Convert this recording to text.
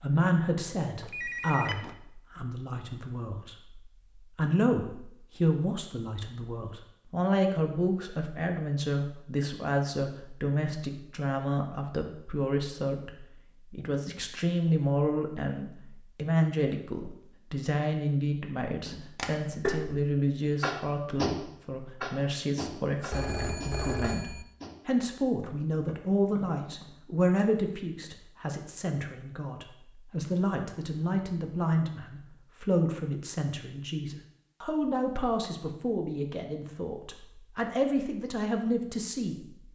A man had said, "I am the light of the world." And lo, here was the light of the world. Unlike her books of adventure, this was a domestic drama of the purest sort. It was extremely moral and evangelical, designed indeed by its sensitively religious author for Mercy's correction and improvement. Henceforth we know that all the light, wherever diffused, has its centre in God, as the light that enlightened the blind man flowed from its centre in Jesus. The whole now passes before me again in thought, and everything that I have lived to see.